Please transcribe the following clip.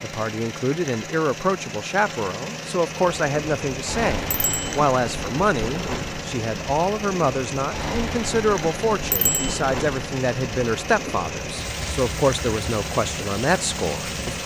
The party included an irreproachable chaperone, so of course I had nothing to say, while as for money, she had all of her mother's not inconsiderable fortune, besides everything that had been her stepfather's, so of course there was no question on that score.